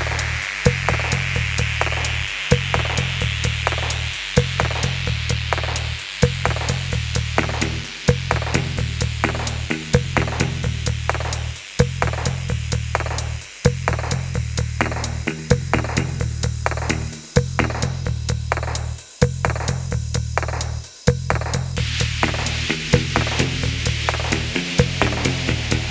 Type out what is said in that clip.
(no speech)